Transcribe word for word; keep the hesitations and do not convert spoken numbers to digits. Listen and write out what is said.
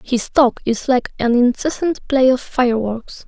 His talk is like an incessant play of fireworks.